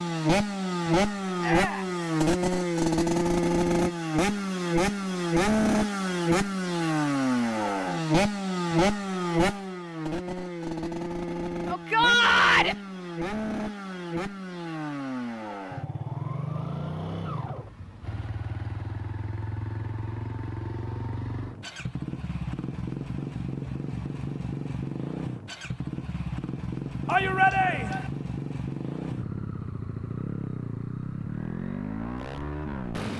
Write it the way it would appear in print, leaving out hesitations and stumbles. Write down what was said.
God! Are you ready?